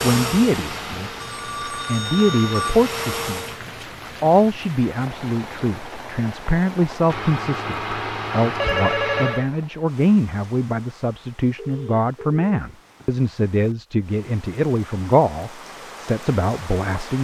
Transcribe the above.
when deity speaks, and deity reports the speech, all should be absolute truth, transparently self-consistent. Else what advantage or gain have we by the substitution of God for man? The business it is to get into Italy from Gaul sets about blasting